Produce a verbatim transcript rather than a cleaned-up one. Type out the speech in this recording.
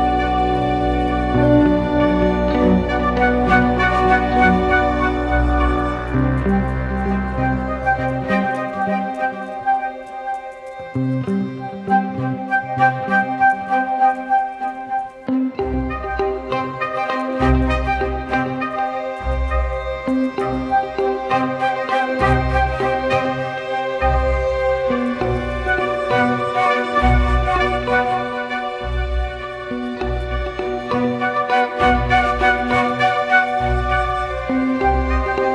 (no speech)